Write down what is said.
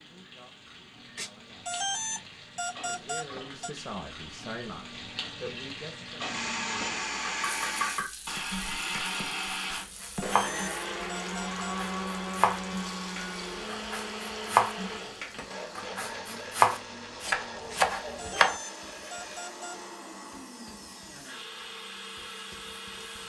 Society so much that we just